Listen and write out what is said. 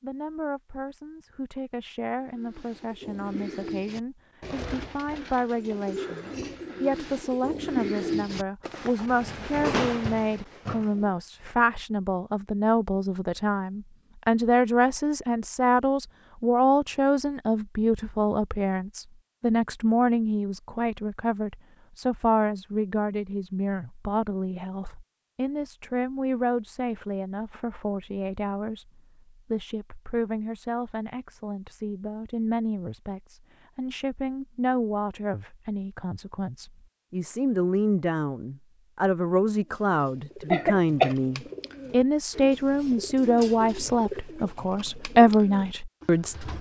The number of persons who take a share in the procession on this occasion is defined by regulations, yet the selection of this number was most carefully made from the most fashionable of the nobles of the time, and their dresses and saddles were all chosen of beautiful appearance. The next morning he was quite recovered, so far as regarded his mere bodily health. In this trim we rode safely enough for 48 hours, the ship proving herself an excellent sea boat in many respects, and shipping no water of any consequence. You seem to lean down out of a rosy cloud to be kind to me. In this stateroom the pseudo-wife slept, of course, every night.